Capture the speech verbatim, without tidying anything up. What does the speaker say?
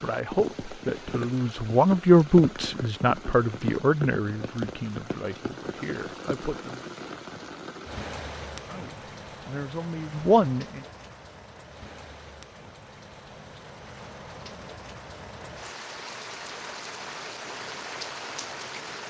but I hope that to lose one of your boots is not part of the ordinary routine of life over here. I put them... Oh, there's only one... In